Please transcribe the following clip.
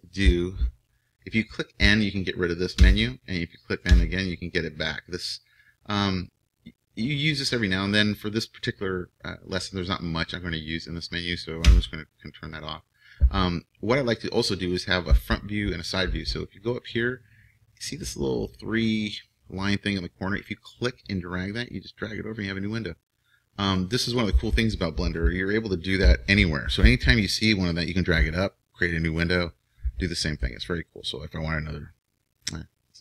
do, if you click N, you can get rid of this menu, and if you click N again, you can get it back. This you use this every now and then. For this particular lesson, there's not much I'm going to use in this menu, so I'm just going to turn that off. What I'd like to also do is have a front view and a side view. So if you go up here, see this little 3-line thing in the corner? If you click and drag that, you just drag it over and you have a new window. This is one of the cool things about Blender. You're able to do that anywhere. So anytime you see one of that, you can drag it up, create a new window, do the same thing. It's very cool. So if I want another